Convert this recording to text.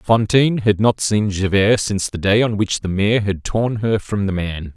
Fantine had not seen Javert since the day on which the mare had torn her from the man.